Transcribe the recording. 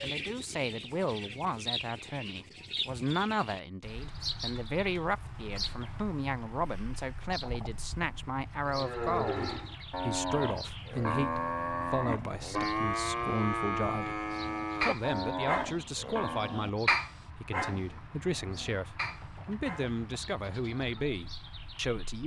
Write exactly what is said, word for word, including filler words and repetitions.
And they do say that Will was at our tourney. Was none other, indeed, than the very Roughbeard from whom young Robin so cleverly did snatch my arrow of gold. He strode off, in heat, followed by Stuckey's scornful gibes. Tell them that the archer is disqualified, my lord, he continued, addressing the sheriff, and bid them discover who he may be. Show it to you.